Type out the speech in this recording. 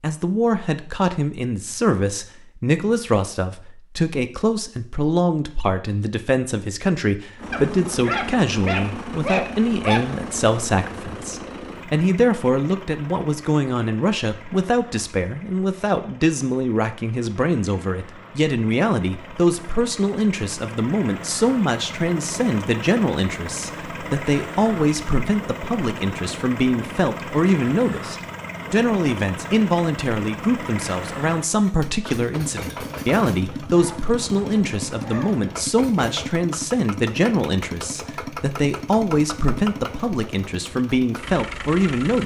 As the war had caught him in the service, Nicholas Rostov took a close and prolonged part in the defense of his country, but did so casually, without any aim at self-sacrifice. And he therefore looked at what was going on in Russia without despair and without dismally racking his brains over it. Yet in reality, those personal interests of the moment so much transcend the general interests that they always prevent the public interest from being felt or even noticed. General events involuntarily group themselves around some particular incident. In reality, those personal interests of the moment so much transcend the general interests that they always prevent the public interest from being felt or even noticed.